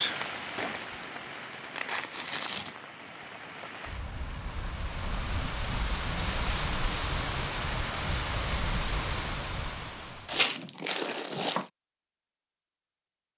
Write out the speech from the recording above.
(no speech)